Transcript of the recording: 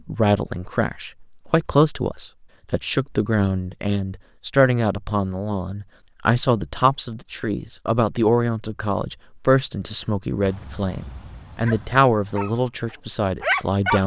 rattling crash, quite close to us, that shook the ground, and, starting out upon the lawn, I saw the tops of the trees about the Oriental College burst into smoky red flame, and the tower of the little church beside it slide down